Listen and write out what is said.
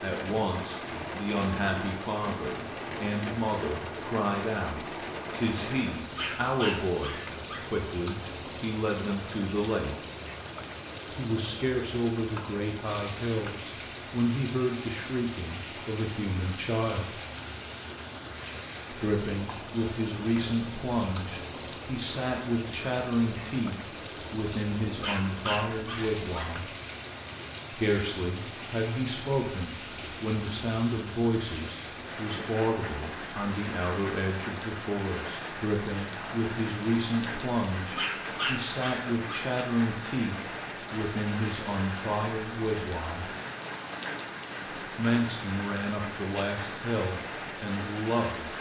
At once the unhappy father and mother cried out, "'Tis he, our boy!" Quickly he led them to the lake. He was scarce over the great high hills when he heard the shrieking of a human child. Dripping with his recent plunge, he sat with chattering teeth within his unfired wigwam. Scarcely had he spoken when the sound of voices was audible on the outer edge of the forest. Dripping with his recent plunge, he sat with chattering teeth within his unfired wigwam. Manstin ran up the last hill and lo!